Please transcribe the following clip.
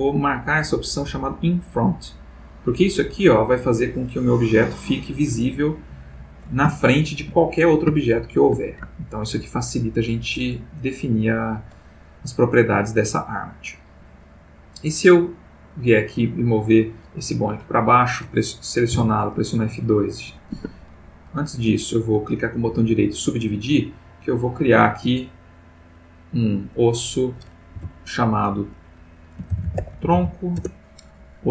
vou marcar essa opção chamada In Front, porque isso aqui vai fazer com que o meu objeto fique visível na frente de qualquer outro objeto que houver. Então isso aqui facilita a gente definir as propriedades dessa armature. E se eu vier aqui e mover esse bom aqui para baixo, selecioná-lo, pressionar F2. Antes disso, eu vou clicar com o botão direito subdividir, que eu vou criar aqui um osso chamado tronco